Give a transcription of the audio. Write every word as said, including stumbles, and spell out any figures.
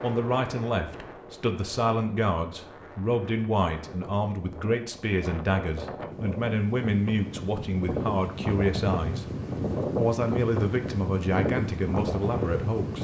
On the right and left stood the silent guards, robed in white and armed with great spears and daggers, and men and women mutes watching with hard, curious eyes. Or was I merely the victim of a gigantic and most elaborate hoax?